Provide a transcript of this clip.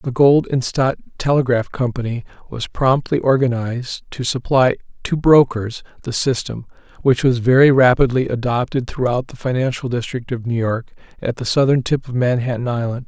The Gold and Stott Telegraph Company was promptly organized to supply to brokers the system, which was very rapidly adopted throughout the financial district of New York at the southern tip of Manhattan Island.